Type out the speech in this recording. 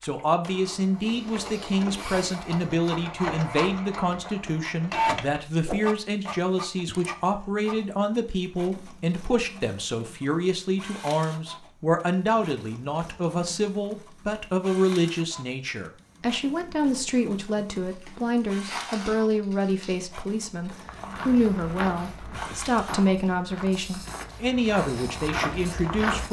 So obvious indeed was the king's present inability to invade the Constitution that the fears and jealousies which operated on the people and pushed them so furiously to arms were undoubtedly not of a civil, but of a religious nature. As she went down the street which led to it, Blinders, a burly, ruddy-faced policeman, who knew her well, stopped to make an observation. Any other which they should introduce